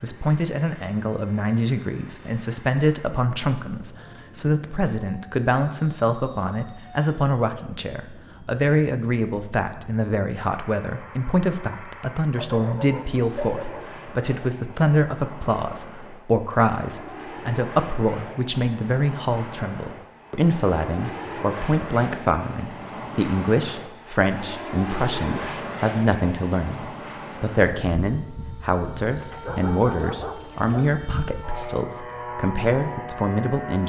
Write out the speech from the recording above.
was pointed at an angle of 90 degrees and suspended upon trunkums, so that the president could balance himself upon it as upon a rocking chair, a very agreeable fact in the very hot weather. In point of fact, a thunderstorm did peal forth, but it was the thunder of applause, or cries, and of uproar which made the very hall tremble. Enfilading, or point-blank firing, the English, French, and Prussians have nothing to learn, but their cannon, howitzers, and mortars are mere pocket pistols compared with the formidable engines